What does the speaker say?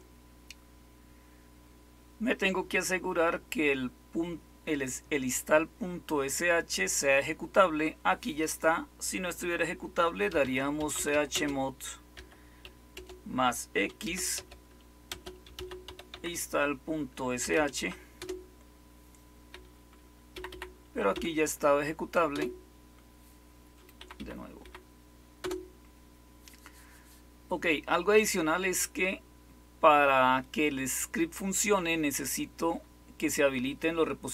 me tengo que asegurar que el install.sh sea ejecutable. Aquí ya está. Si no estuviera ejecutable, daríamos chmod +x install.sh, pero aquí ya estaba ejecutable. De nuevo. Ok, algo adicional es que para que el script funcione necesito que se habiliten los repositorios